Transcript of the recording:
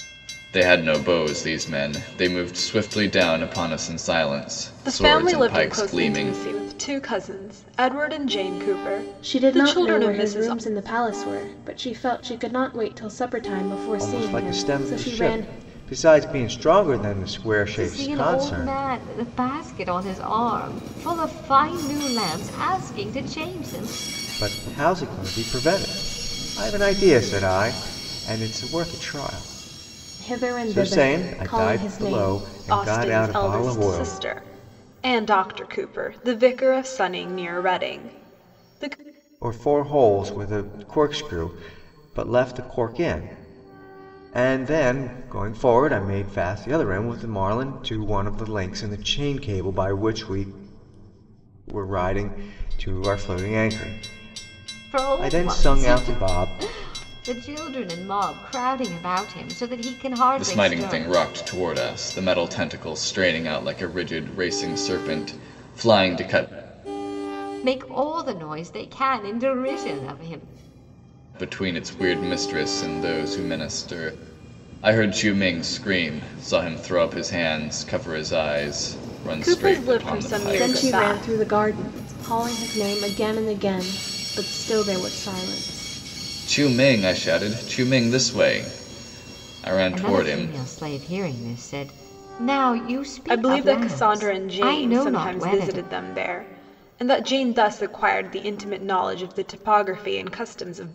They had no bows, these men. They moved swiftly down upon us in silence, swords and pikes gleaming. The family lived in close intimacy with 2 cousins, Edward and Jane Cooper. She did not know where his rooms in the palace were, but she felt she could not wait till supper time before seeing him, so she ran. Besides being stronger than the square-shaped concern. To see an old man with a basket on his arm, full of fine new lamps, asking to change them. But how's it going to be prevented? I have an idea, said I, and it's worth a trial. Hither and thither, so saying, I dived below and got out a bottle of oil. Sister, and Dr. Cooper, the vicar of Sunning near Reading. Or 4 holes with a corkscrew, but left the cork in. And then, going forward, I made fast the other end with the marlin to one of the links in the chain cable by which we were riding to our floating anchor. I then sung out to Bob. The children and mob crowding about him so that he can hardly stir. The smiting thing rocked toward us, the metal tentacles straining out like a rigid, racing serpent, flying to cut. Make all the noise they can in derision of him. Between its weird mistress and those who menaced her. I heard Chu Ming scream, saw him throw up his hands, cover his eyes, run straight upon the pipe. Then she ran through the garden, calling his name again and again, but still there was silence. Chu Ming, I shouted. Chu Ming, this way. I ran toward him. Another female slave hearing this said, Now you speak. I believe that Cassandra and Jane sometimes visited them there, and that Jane thus acquired the intimate knowledge of the topography and customs of